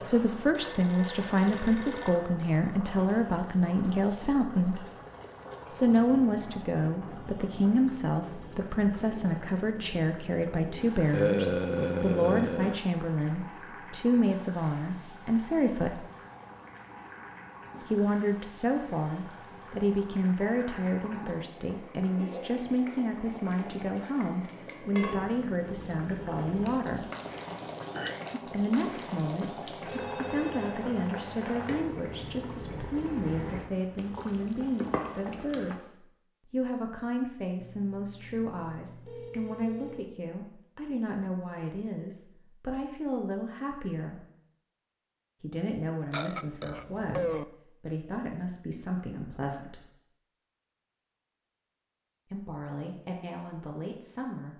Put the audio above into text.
So the first thing was to find the Princess Goldenhair and tell her about the Nightingale's fountain. So no one was to go but the king himself, the princess in a covered chair carried by 2 bearers, the Lord High Chamberlain, 2 maids of honor, and Fairyfoot. He wandered so far that he became very tired and thirsty, and he was just making up his mind to go home when he thought he heard the sound of falling water. And the next moment, he found out that he understood their language just as plainly as if they had been human beings instead of birds. You have a kind face and most true eyes, and when I look at you, I do not know why it is, but I feel a little happier. He didn't know what a misanthrope was, but he thought it must be something unpleasant. In Barley, and now in the late summer,